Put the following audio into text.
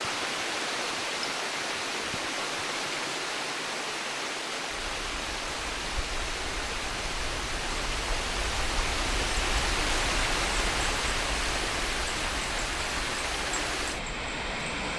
(no speech)